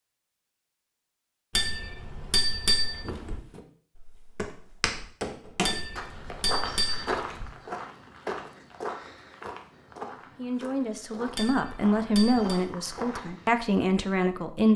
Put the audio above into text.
He enjoined us to look him up and let him know when it was school time, acting and tyrannical in